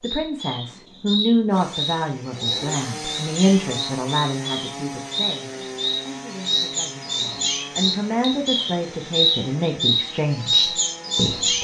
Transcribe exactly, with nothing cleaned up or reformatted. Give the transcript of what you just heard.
The princess, who knew not the value of his lamp, and the interest that Aladdin had to keep it safe, entered into the pleasant hall, and commanded the slave to take it and make the exchange.